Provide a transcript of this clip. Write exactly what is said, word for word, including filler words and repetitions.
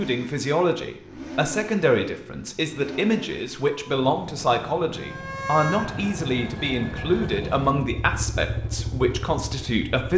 including physiology. A secondary difference is that images which belong to psychology are not easily to be included among the aspects which constitute a